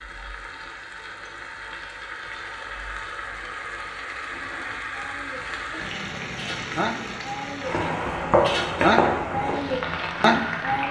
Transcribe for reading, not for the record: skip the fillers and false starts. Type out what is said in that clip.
Hah? Hah?